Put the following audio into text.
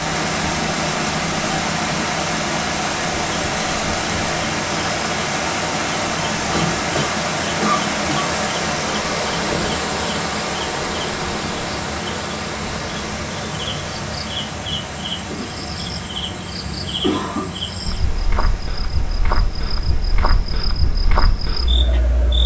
(no speech)